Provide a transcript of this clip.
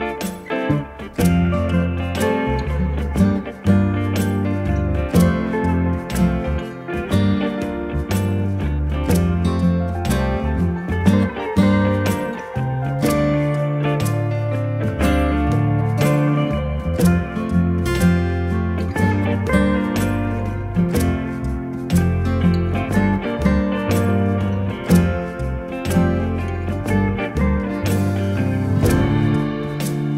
(no speech)